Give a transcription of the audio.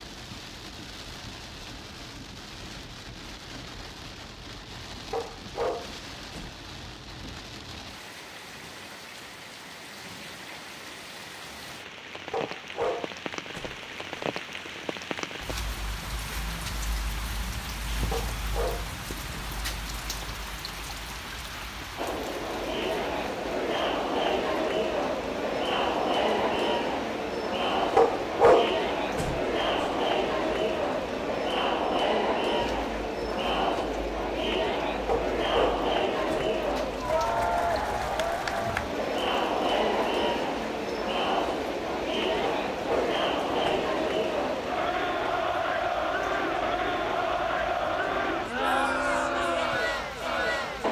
(no speech)